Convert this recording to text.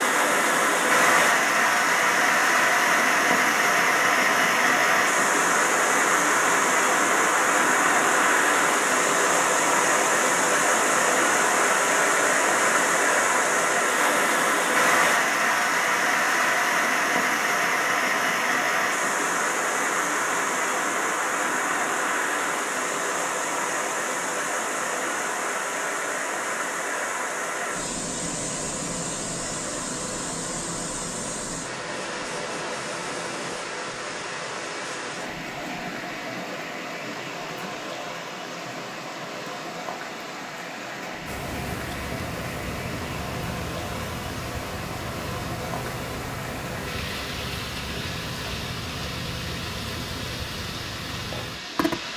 (no speech)